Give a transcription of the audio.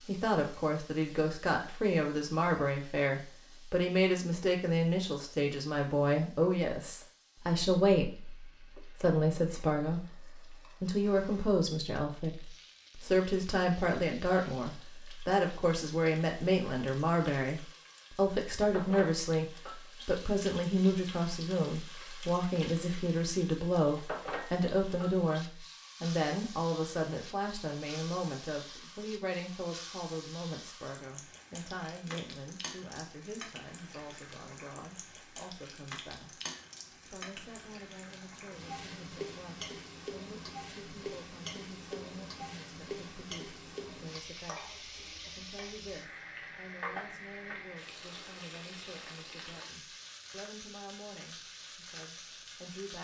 He thought, of course, that he'd go scot-free over this Marbury affair, but he made his mistake in the initial stages, my boy. Oh, yes. I shall wait, suddenly said Spargo, until you are composed, Mr. Elphick. Served his time partly at Dartmoor. That, of course, is where he met Maitland, or Marbury. Elphick started nervously, but presently he moved across the room, walking as if he had received a blow, and to open the door. And then, all of a sudden, it flashed on me in a moment of, what are you writing Phyllis call those moments, Spargo? And time, Maitland, who after his time has also gone abroad, also comes back. Spargo sat down again in the chair which he had just left, and looked at the two people upon whom he saw the notions that had produced this effect. I can tell you this, I am the last man in the world to wish harm of any sort to Mr. Bretton. 11 tomorrow morning, he said, and drew back